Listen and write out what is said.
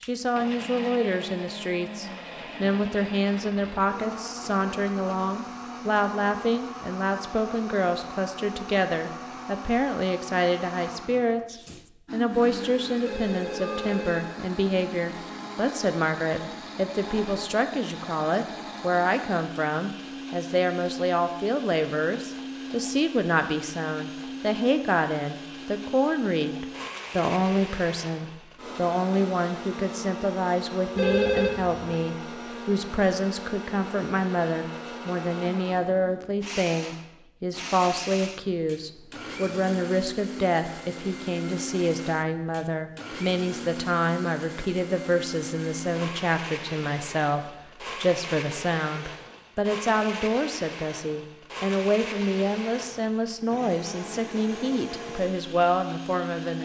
She saw unusual loiterers in the streets, men with their hands in their pockets sauntering along, loud laughing, and loud-spoken girls clustered together, apparently excited to high spirits and a boisterous independence of temper and behaviour. "But," said Margaret, "if the people struck, as you call it, where I come from, as they are mostly all field labourers, the seed would not be sown, the hay got in, the corn reaped." The only one who could sympathize with me and help me, whose presence could comfort my mother more than any other earthly thing, is falsely accused, would run the risk of death if he came to see his dying mother. Many's the time I repeated the verses in the 7th chapter to myself, just for the sound. "But it's out of doors," said Bessy, "and away from the endless noise and sickening heat," put his well in the form of an